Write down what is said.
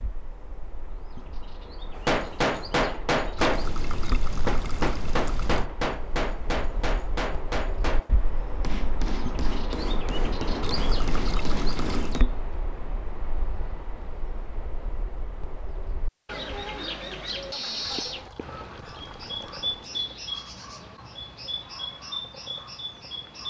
(no speech)